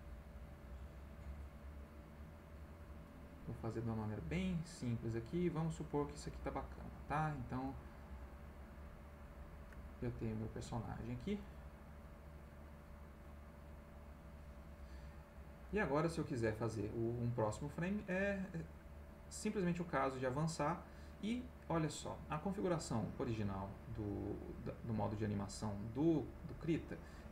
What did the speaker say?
Vou fazer de uma maneira bem simples aqui. Vamos supor que isso aqui tá bacana, tá? Então, eu tenho meu personagem aqui. E agora, se eu quiser fazer um próximo frame, é simplesmente o caso de avançar. E olha só, a configuração original do modo de animação do Krita